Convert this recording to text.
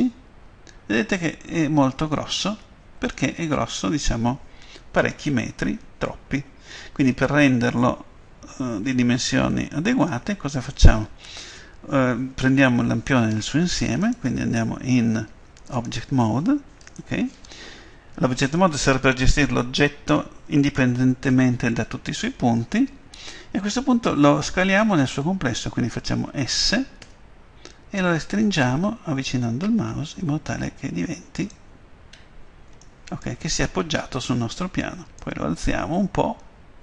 vedete che è molto grosso, perché è grosso, diciamo, parecchi metri, troppi. Quindi per renderlo di dimensioni adeguate, cosa facciamo? Prendiamo il lampione nel suo insieme, quindi andiamo in Object Mode, ok? L'Object Mode serve per gestire l'oggetto indipendentemente da tutti i suoi punti, e a questo punto lo scaliamo nel suo complesso, quindi facciamo S e lo restringiamo avvicinando il mouse in modo tale che diventi, ok, che sia appoggiato sul nostro piano. Poi lo alziamo un po',